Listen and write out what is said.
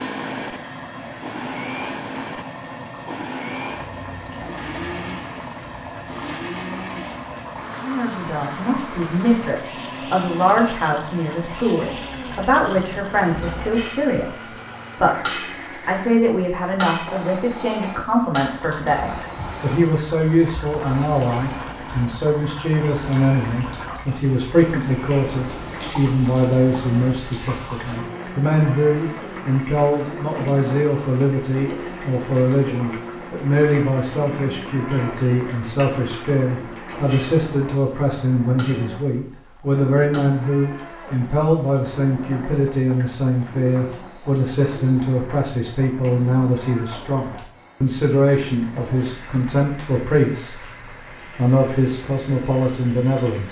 Must be mistress of the large house near the school, about which her friends were so curious. But I say that we have had enough of this exchange of compliments for today. But he was so useful an ally, and so mischievous an enemy, that he was frequently courted even by those who most detested him. The men grew, impelled not by zeal for liberty or for religion, but merely by selfish cupidity and selfish fear, had assisted to oppress him when he was weak, were the very men who, impelled by the same cupidity and the same fear, would assist him to oppress his people now that he was strong. Consideration of his contempt for priests and of his cosmopolitan benevolence